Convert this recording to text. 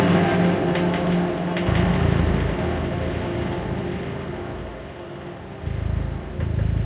(no speech)